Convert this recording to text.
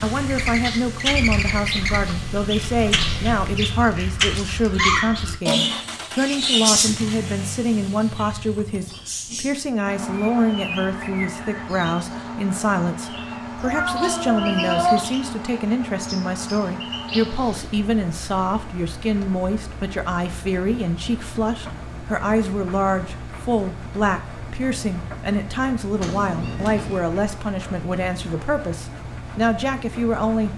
I wonder if I have no claim on the house and garden, though they say, now it is Harvey's, it will surely be confiscated. Turning to Lawton, who had been sitting in one posture with his piercing eyes lowering at her through his thick brows, in silence. Perhaps this gentleman knows, who seems to take an interest in my story. Your pulse even and soft, your skin moist, but your eye fiery and cheek flushed. Her eyes were large, full, black, piercing, and at times a little wild, life where a less punishment would answer the purpose. Now, Jack, if you were only